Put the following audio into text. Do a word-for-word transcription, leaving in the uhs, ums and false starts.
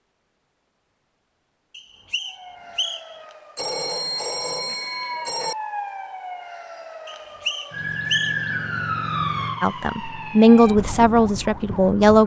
Out them, mingled with several disreputable yellow